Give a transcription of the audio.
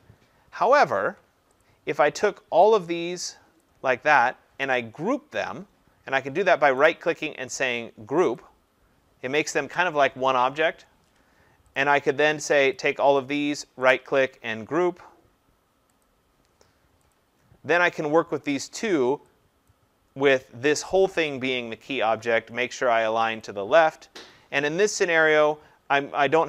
However, if I took all of these like that and I grouped them, and I can do that by right-clicking and saying group, it makes them kind of like one object. And I could then say take all of these, right-click and group. Then I can work with these two with this whole thing being the key object, make sure I align to the left. And in this scenario, I don't